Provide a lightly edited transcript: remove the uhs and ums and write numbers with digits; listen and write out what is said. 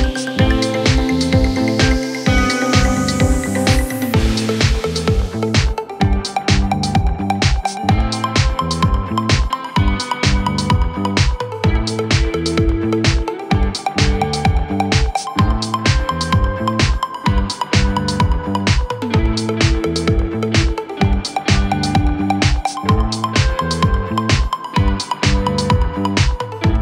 (no speech)